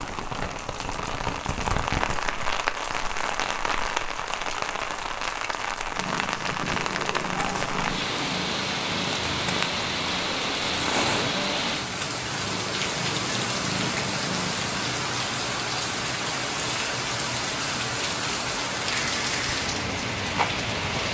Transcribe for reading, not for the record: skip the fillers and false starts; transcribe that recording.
(no speech)